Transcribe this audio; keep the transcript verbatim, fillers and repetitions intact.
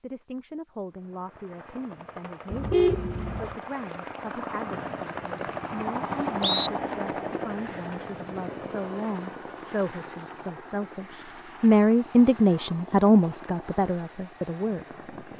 The distinction of holding loftier opinions than his neighbors was the ground of his advocacy. More and more distressed to find one she had loved so long show herself so selfish. Mary's indignation had almost got the better of her for the worse.